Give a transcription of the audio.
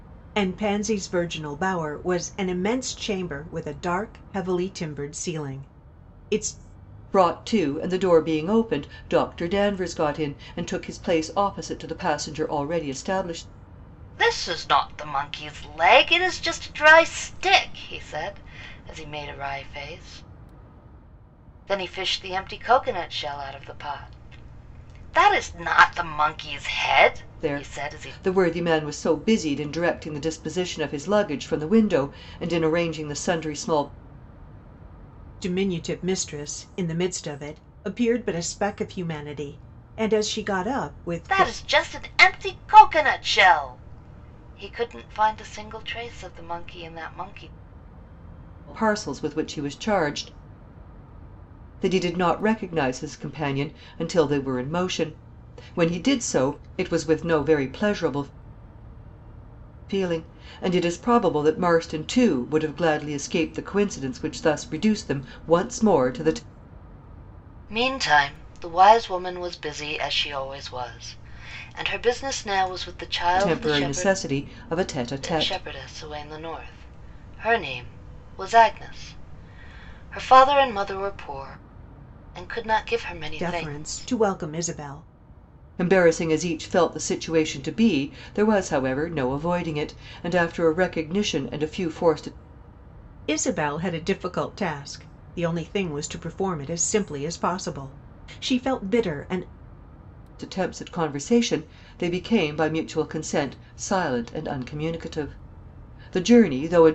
And Pansy's virginal bower was an immense chamber with a dark, heavily timbered ceiling. Brought to, and the door being opened, Dr. Danvers got in, and took his place opposite to the passenger already established. "This is not the monkey's leg, it is just a dry stick," he said, as he made a wry face. Then he fished the empty coconut shell out of the pot. "That is not the monkey's head," he said as he... The worthy man was so busied in directing the disposition of his luggage from the window, and in arranging the sundry small... Diminutive mistress, in the midst of it, appeared but a speck of humanity, and as she got up with... "That is just an empty coconut shell!" He couldn't find a single trace of the monkey in that monkey parcels with which he was charged, that he did not recognize his companion until they were in motion. When he did so, it was with no very pleasurable feeling, and it is probable that Marston too would have gladly escaped the coincidence which thus reduced them once more to the... Meantime, the wise woman was busy as she always was, and her business now was with the child temporary necessity of a tete-a-tete shepherdess away in the north. Her name was Agnes. Her father and mother were poor, and could not give her many things to welcome Isabel. Embarrassing as each felt the situation to be, there was, however, no avoiding it, and after a recognition and a few forced... Isabel had a difficult task. The only thing was to perform it as simply as possible. She felt bitter, and attempts at conversation, they became, by mutual consent, silent and uncommunicative. The journey, though